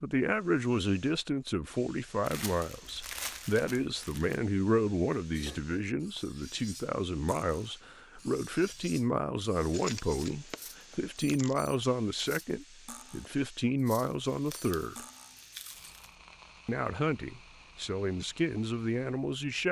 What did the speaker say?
but the average was a distance of 45 miles. That is, the man who rode one of these divisions of the 2,000 miles rode 15 miles on one pony, 15 miles on the second, and 15 miles on the third. Out hunting, selling the skins of the animals he shot.